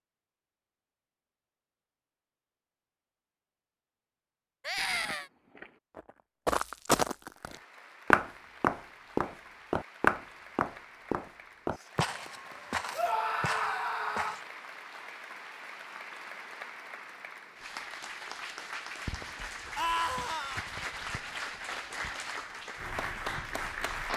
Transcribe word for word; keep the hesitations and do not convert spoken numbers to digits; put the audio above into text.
(no speech)